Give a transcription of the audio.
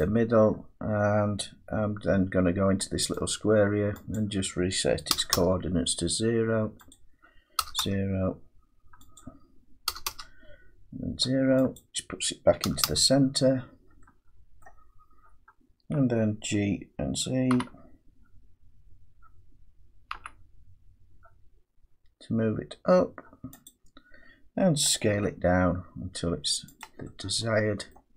the middle, and I'm then going to go into this little square here and just reset its coordinates to 0, 0, and 0, which puts it back into the center, and then G and Z to move it up, and scale it down until it's the desired